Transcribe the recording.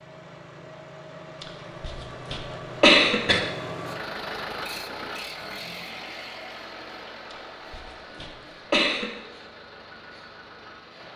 (no speech)